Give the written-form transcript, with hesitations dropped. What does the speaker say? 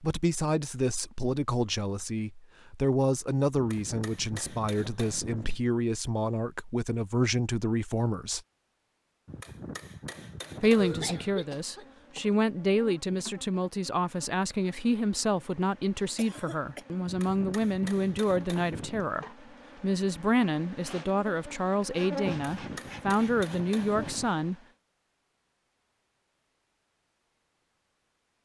But besides this political jealousy, there was another reason which inspired this imperious monarch with an aversion to the reformers. Failing to secure this, she went daily to Mr. Tumulty's office asking if he himself would not intercede for her, and was among the women who endured the Night of Terror. Mrs. Brannan is the daughter of Charles A. Dana, founder of the New York Sun,